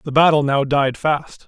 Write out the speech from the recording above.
The battle now died fast.